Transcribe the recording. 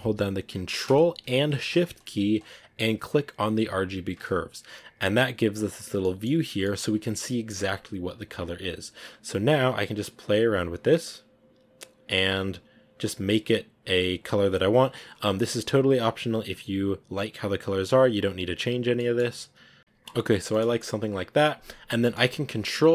hold down the Control and Shift key and click on the RGB curves. And that gives us this little view here so we can see exactly what the color is. So now I can just play around with this and just make it a color that I want. This is totally optional. If you like how the colors are, you don't need to change any of this. Okay, so I like something like that. And then I can control